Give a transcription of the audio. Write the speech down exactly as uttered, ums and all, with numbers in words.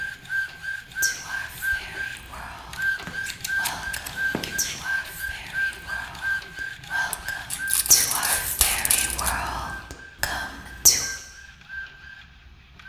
(no speech)